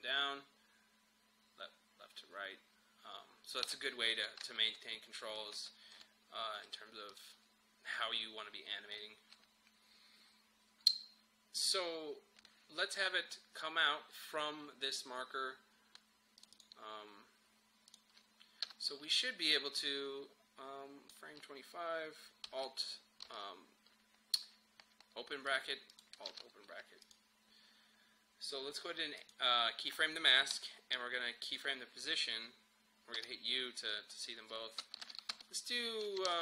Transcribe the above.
down, left to right. So that's a good way to maintain controls in terms of how you want to be animating. So let's have it come out from this marker. So we should be able to frame 25, Alt open bracket, Alt open bracket. So let's go ahead and keyframe the mask, and we're going to keyframe the position. We're going to hit U to see them both. Let's do